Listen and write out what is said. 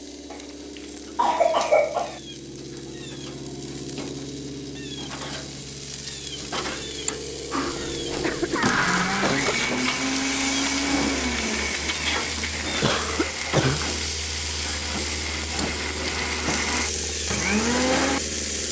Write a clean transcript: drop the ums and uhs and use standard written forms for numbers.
(no speech)